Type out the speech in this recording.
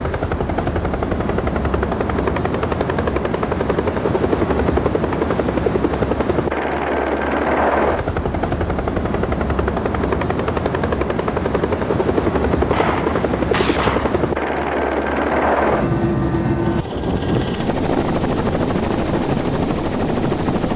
(no speech)